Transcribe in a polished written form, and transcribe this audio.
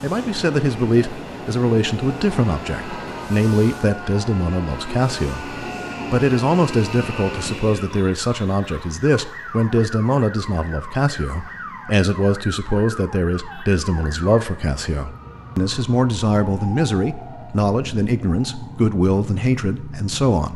It might be said that his belief is in relation to a different object, namely that Desdemona loves Cassio. But it is almost as difficult to suppose that there is such an object as this when Desdemona does not love Cassio, as it was to suppose that there is Desdemona's love for Cassio. This is more desirable than misery, knowledge than ignorance, goodwill than hatred, and so on.